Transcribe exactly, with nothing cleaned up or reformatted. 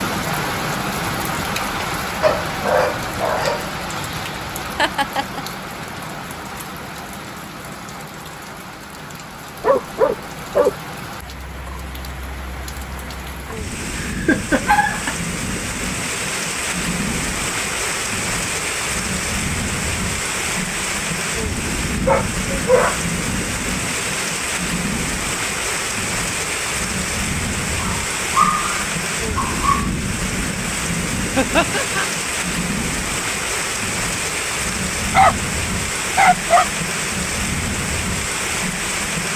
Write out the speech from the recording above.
(no speech)